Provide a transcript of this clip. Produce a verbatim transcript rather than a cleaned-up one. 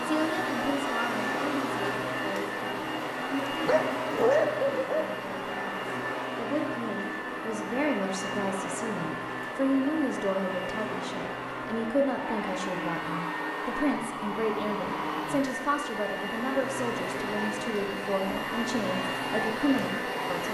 The woodman was very much surprised to see me, for he knew his door had been tightly shut, and he could not think I should have got him. The prince, in great anger, sent his foster brother with a number of soldiers to bring his tutor before him in chains, like a criminal,